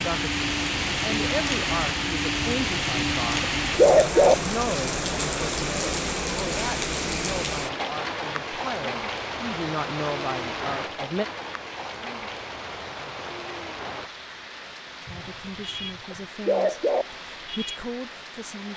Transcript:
Socrates, and every art is appointed by God to have knowledge and personality. For that which we know by the art of the clay, we do not know by the art of man. By the condition of his affairs, which called for some